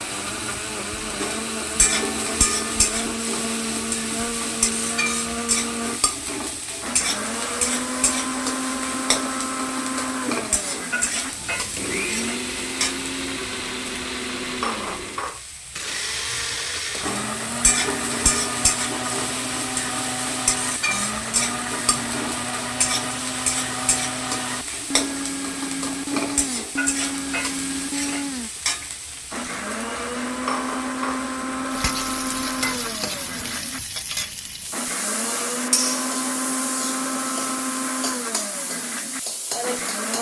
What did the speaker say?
(no speech)